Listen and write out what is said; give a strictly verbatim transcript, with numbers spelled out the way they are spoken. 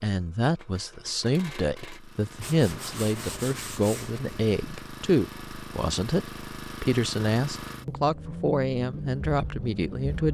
And that was the same day that the hens laid the first golden egg, too, wasn't it? Peterson asked, clocked for four a m and dropped immediately into a